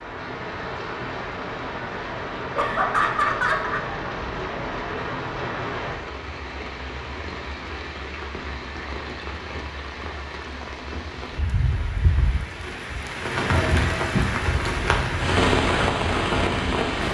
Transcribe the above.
(no speech)